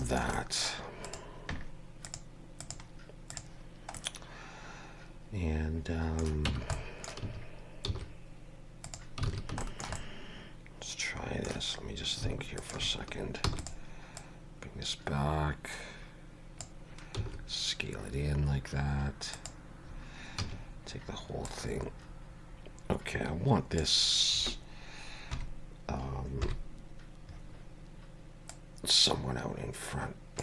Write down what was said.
that. And let's try this. Let me just think here for a second. Bring this back. Scale it in like that. Take the whole thing. Okay, I want this somewhat out in front.